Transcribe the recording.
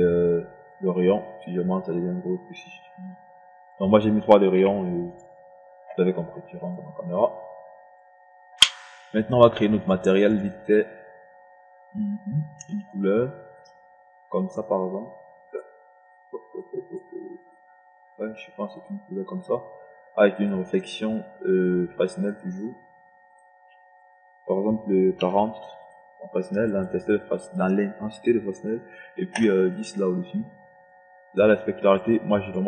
le rayon, si je monte, ça devient gros, plus si je... Donc moi j'ai mis 3 de rayons, et vous avez compris, tu rentres dans ma caméra. Maintenant on va créer notre matériel vite fait. Une couleur, comme ça par exemple. Ouais, je pense que c'est une couleur comme ça, avec une réflexion Fresnel toujours. Par exemple le 40 en Fresnel, dans l'intensité de Fresnel, et puis 10 là au-dessus. Là la spectacularité, moi j'ai vraiment